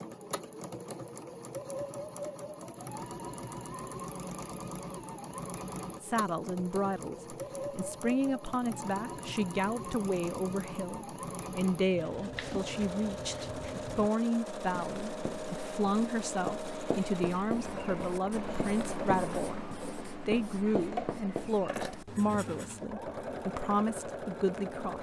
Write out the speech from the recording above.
saddled and bridled, and springing upon its back, she galloped away over hill and dale till she reached the thorny valley, and flung herself into the arms of her beloved Prince Ratibor. They grew and flourished marvelously, and promised a goodly crop.